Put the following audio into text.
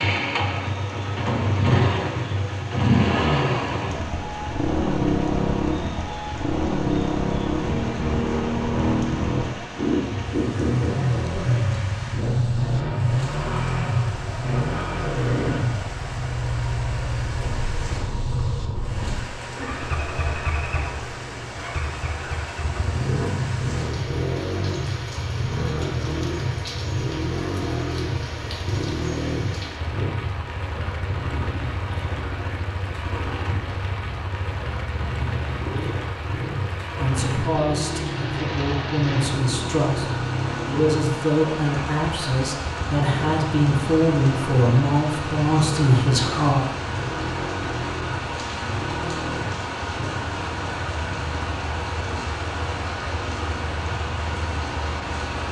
Past the woman's mistrust was as though an abscess that had been forming for a month passed in his heart.